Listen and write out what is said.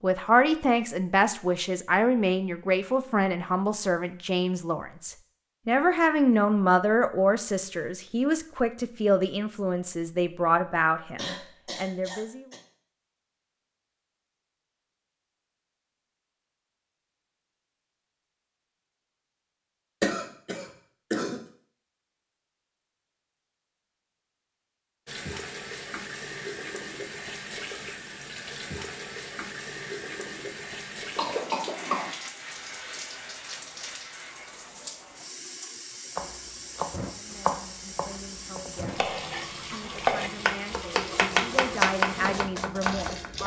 With hearty thanks and best wishes, I remain your grateful friend and humble servant, James Lawrence. Never having known mother or sisters, he was quick to feel the influences they brought about him, and their busy...